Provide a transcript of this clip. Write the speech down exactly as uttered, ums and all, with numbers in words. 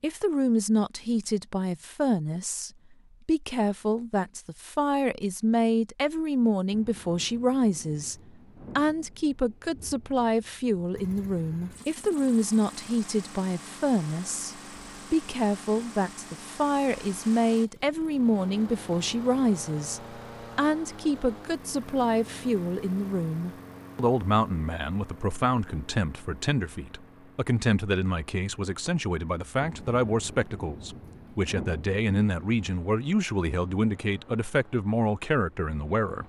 If the room is not heated by a furnace, be careful that the fire is made every morning before she rises, and keep a good supply of fuel in the room. If the room is not heated by a furnace, be careful that the fire is made every morning before she rises, and keep a good supply of fuel in the room. Old mountain man with a profound contempt for tenderfeet, a contempt that in my case was accentuated by the fact that I wore spectacles, which at that day and in that region were usually held to indicate a defective moral character in the wearer.